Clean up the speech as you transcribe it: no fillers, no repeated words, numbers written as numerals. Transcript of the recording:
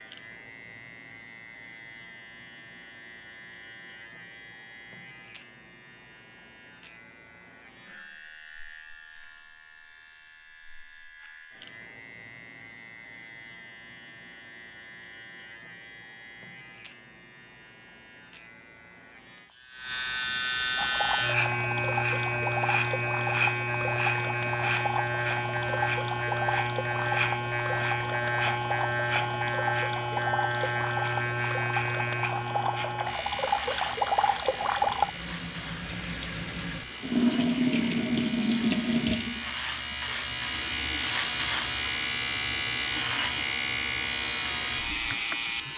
(no speech)